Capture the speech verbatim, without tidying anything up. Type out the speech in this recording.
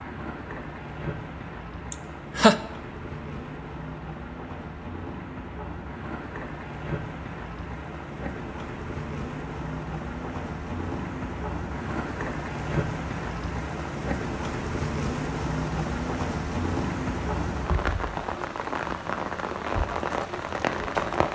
(no speech)